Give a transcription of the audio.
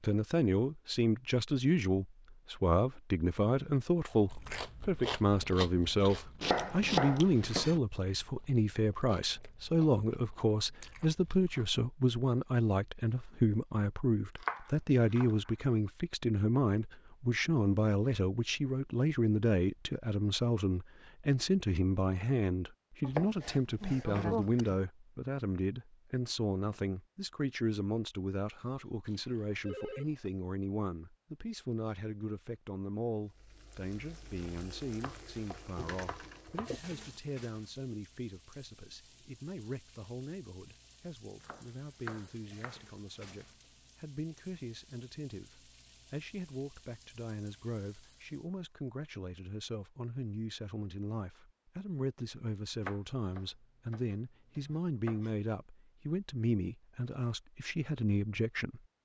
to Nathaniel seemed just as usual, suave, dignified, and thoughtful, perfect master of himself. I should be willing to sell the place for any fair price, so long, of course, as the purchaser was one I liked and of whom I approved. That the idea was becoming fixed in her mind was shown by a letter which she wrote later in the day to Adam Salton, and sent to him by hand. She did not attempt to peep out of the window, but Adam did, and saw nothing. This creature is a monster without heart or consideration for anything or anyone. The peaceful night had a good effect on them all. Danger, being unseen, seemed far off. But if it has to tear down so many feet of precipice, it may wreck the whole neighbourhood. Caswall, without being enthusiastic on the subject, had been courteous and attentive. As she had walked back to Diana's Grove, she almost congratulated herself on her new settlement in life. Adam read this over several times, and then, his mind being made up, he went to Mimi and asked if she had any objection.